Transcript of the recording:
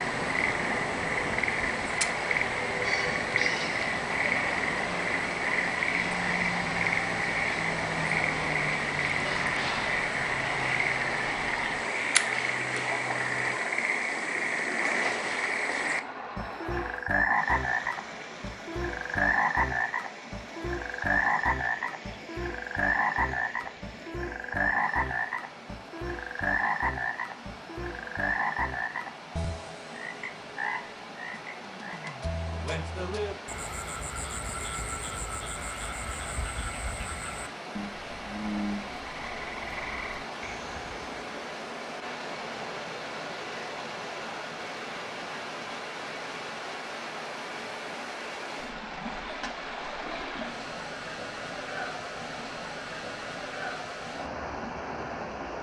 (no speech)